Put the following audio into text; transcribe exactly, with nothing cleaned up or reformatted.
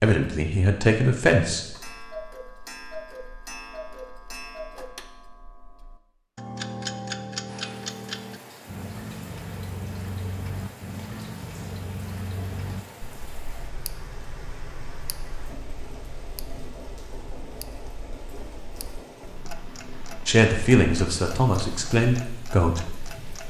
Evidently he had taken offence. Shared the feelings of Sir Thomas, exclaimed, "God,